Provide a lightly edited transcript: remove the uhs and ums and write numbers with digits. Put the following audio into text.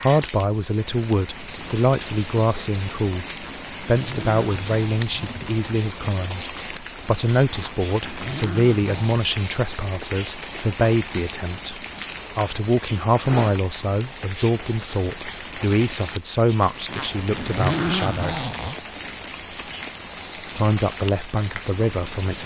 Hard by was a little wood, delightfully grassy and cool, fenced about with railings she could easily have climbed, but a notice board, severely admonishing trespassers, forbade the attempt. After walking half a mile or so, absorbed in thought, Louise suffered so much that she looked about for Shadow. Climbed up the left bank of the river from its